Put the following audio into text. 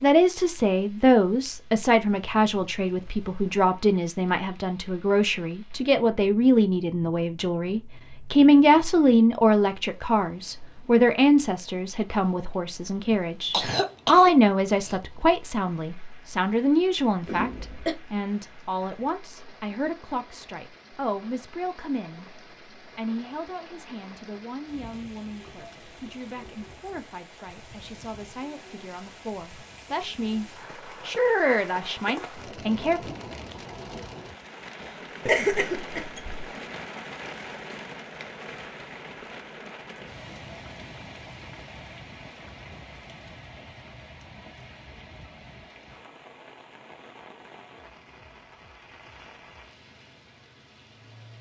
That is to say, those, aside from a casual trade with people who dropped in as they might have done to a grocery to get what they really needed in the way of jewelry, came in gasoline or electric cars, where their ancestors had come with horses and carriage. All I know is I slept quite soundly, sounder than usual in fact, and all at once I heard a clock strike. "Oh, Miss Brill, come in." And he held out his hand to the one young woman clerk, who drew back in horrified fright as she saw the silent figure on the floor. "Thash me." "Sure, thash mine." And carefully